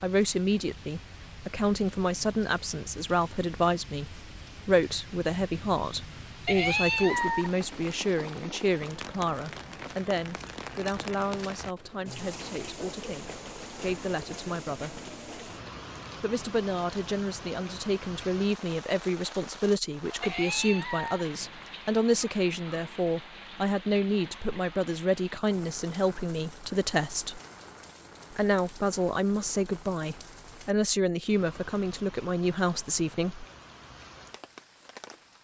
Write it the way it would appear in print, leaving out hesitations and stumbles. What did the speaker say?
I wrote immediately, accounting for my sudden absence as Ralph had advised me; wrote, with a heavy heart, all that I thought would be most reassuring and cheering to Clara; and then, without allowing myself time to hesitate or to think, gave the letter to my brother. But Mr. Bernard had generously undertaken to relieve me of every responsibility which could be assumed by others; and on this occasion, therefore, I had no need to put my brother's ready kindness in helping me to the test. And now, Basil, I must say good-bye, unless you're in the humour for coming to look at my new house this evening.